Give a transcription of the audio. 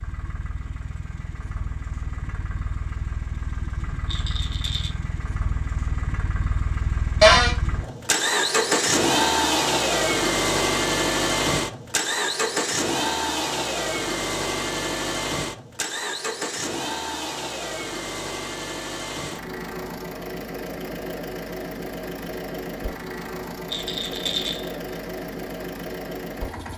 (no speech)